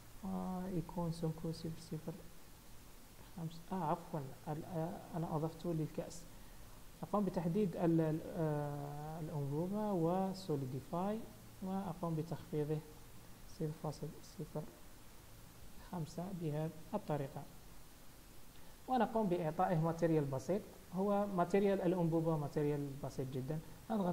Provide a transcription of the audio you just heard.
يكون سمكه 0.005. عفوا أنا أضفته للكأس. أقوم بتحديد الأنبوبة وسوليديفاي وأقوم بتخفيضه 0.05 بهذه الطريقة، ونقوم بإعطائه ماتيريال بسيط. هو ماتيريال الأنبوبة ماتيريال بسيط جدا. نضغط